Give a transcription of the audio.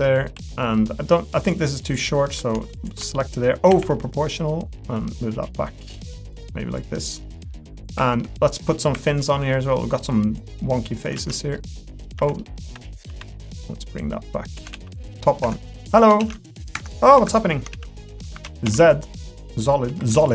there, and I think this is too short, so select it there. O for proportional, and move that back, maybe like this. And let's put some fins on here as well. We've got some wonky faces here. Oh, let's bring that back. Top on. Hello. Oh, what's happening? Zolid.